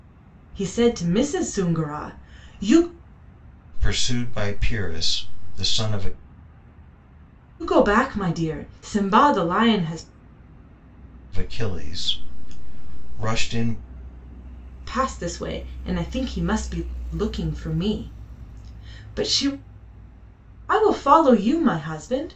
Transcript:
He said to Mrs. Soongoo'ra, "You," pursued by Pyrrhus, the son of "You go back, my dear. Simba the lion has," Achilles rushed in, "passed this way, and I think he must be looking for me." But she, "I will follow you, my husband."